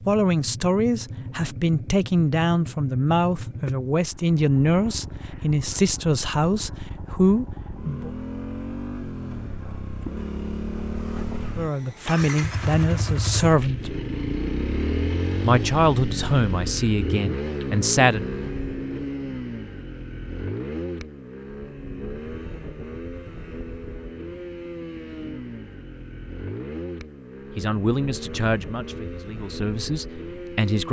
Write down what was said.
Following stories have been taken down from the mouth of a West Indian nurse in his sister's house who the family than as a servant. My childhood's home I see again, and sadden. His unwillingness to charge much for his legal services, and his